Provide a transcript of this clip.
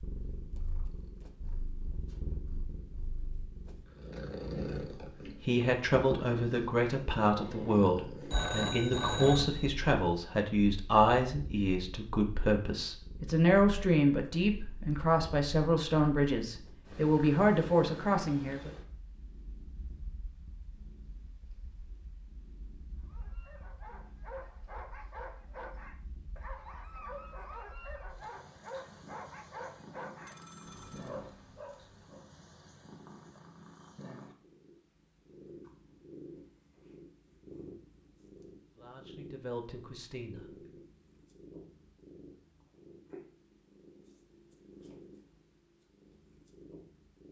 He had travelled over the greater part of the world, and in the course of his travels had used eyes and ears to good purpose. "It's a narrow stream, but deep, and crossed by several stone bridges. It will be hard to force a crossing here, but..." Largely developed in Christina.